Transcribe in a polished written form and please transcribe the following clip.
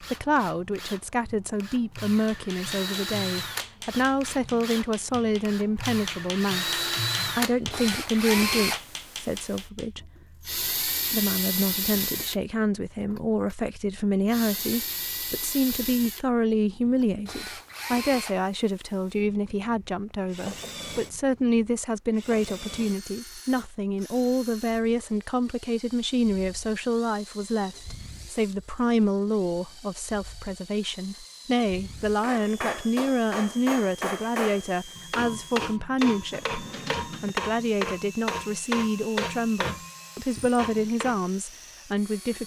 The cloud, which had scattered so deep a murkiness over the day, had now settled into a solid and impenetrable mass. "I don't think it can do any good," said Silverbridge. The man had not attempted to shake hands with him, or affected familiarity, but seemed to be thoroughly humiliated. "I dare say I should have told you even if he had jumped over, but certainly this has been a great opportunity. Nothing in all the various and complicated machinery of social life was left, save the primal law of self-preservation. Nay, the lion crept nearer and nearer to the gladiator, as for companionship, and the gladiator did not recede or tremble. His beloved in his arms, and with difficulty